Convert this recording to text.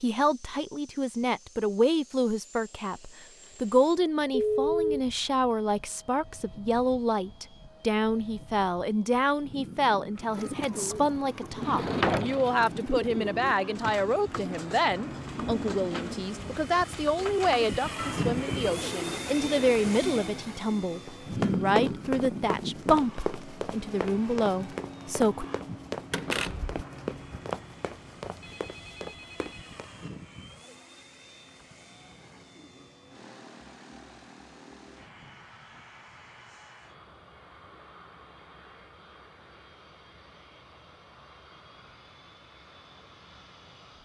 He held tightly to his net, but away flew his fur cap, the golden money falling in a shower like sparks of yellow light. Down he fell, until his head spun like a top. "You will have to put him in a bag and tie a rope to him then," Uncle William teased, "because that's the only way a duck can swim in the ocean." Into the very middle of it he tumbled, and right through the thatch, bump, into the room below. So quick.